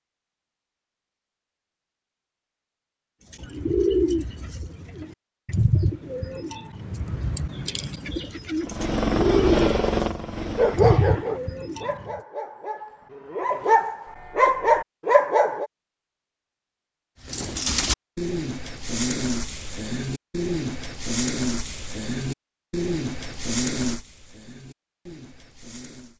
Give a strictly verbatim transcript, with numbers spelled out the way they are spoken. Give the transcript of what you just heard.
(no speech)